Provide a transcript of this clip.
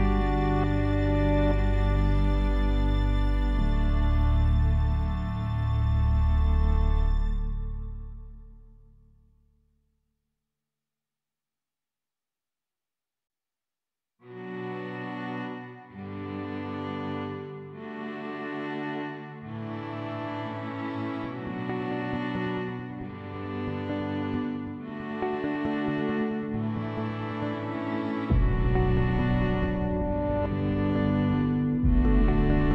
(no speech)